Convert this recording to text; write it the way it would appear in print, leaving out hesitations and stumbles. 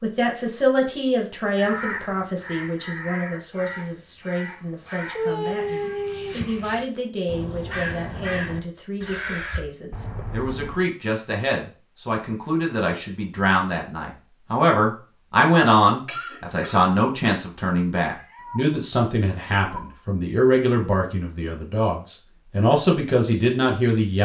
With that facility of triumphant prophecy, which is one of the sources of strength in the French combatant, he divided the day which was at hand into 3 distinct phases. There was a creek just ahead, so I concluded that I should be drowned that night. However, I went on, as I saw no chance of turning back. Knew that something had happened from the irregular barking of the other dogs, and also because he did not hear the